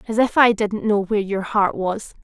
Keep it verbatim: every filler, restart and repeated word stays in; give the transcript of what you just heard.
as if I didn't know where your heart was.